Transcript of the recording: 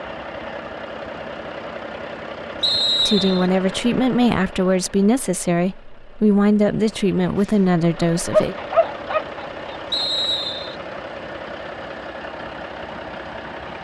Tooting whenever treatment may afterwards be necessary, we wind up the treatment with another dose of it.